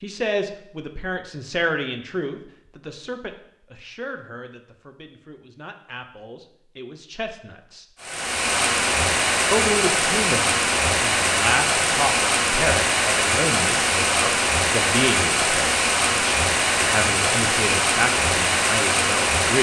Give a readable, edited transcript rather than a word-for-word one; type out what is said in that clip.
He says, with apparent sincerity and truth, that the serpent assured her that the forbidden fruit was not apples, it was chestnuts. Over the kingdom, the last talk of the parrot having the being having the imitative faculty highly developed.